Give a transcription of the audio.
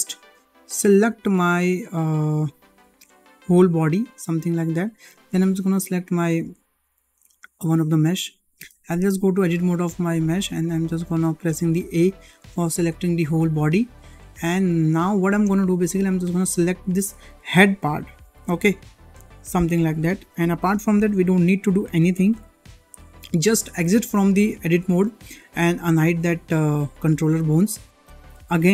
select my whole body, something like that. Then I'm just gonna select my one of the mesh. I'll just go to edit mode of my mesh, and I'm just gonna pressing the A for selecting the whole body. And now what I'm gonna do, basically I'm just gonna select this head part, okay, something like that. And apart from that, we don't need to do anything. Just exit from the edit mode and unhide that controller bones. Again